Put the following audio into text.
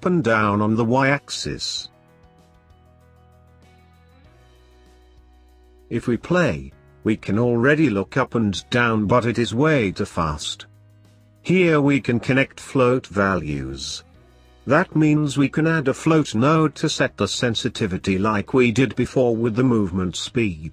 and down on the y-axis. If we play, we can already look up and down, but it is way too fast. Here we can connect float values. That means we can add a float node to set the sensitivity like we did before with the movement speed.